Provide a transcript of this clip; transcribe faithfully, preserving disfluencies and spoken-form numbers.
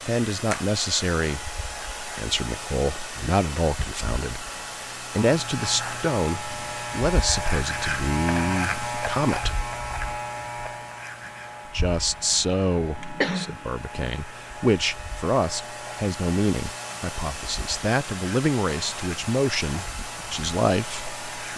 "And is not necessary," answered Nicole, not at all confounded. "And as to the stone, let us suppose it to be Comet." "Just so," said Barbicane, "which, for us, has no meaning. Hypothesis, that of a living race to which motion, which is life,